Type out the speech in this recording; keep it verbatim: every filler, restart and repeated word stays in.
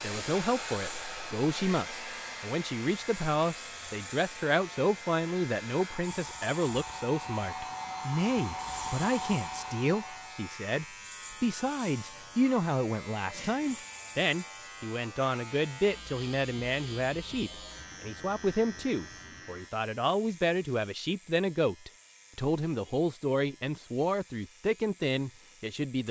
There was no help for it. Go she must. And when she reached the palace, they dressed her out so finely that no princess ever looked so smart. "Nay, but I can't steal," she said. "Besides, you know how it went last time." Then he went on a good bit till he met a man who had a sheep, and he swapped with him too, for he thought it always better to have a sheep than a goat. He told him the whole story, and swore through thick and thin it should be the